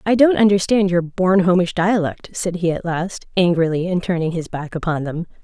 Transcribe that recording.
"I don't understand your Bornholmish dialect," said he at last, angrily, and turning his back upon them.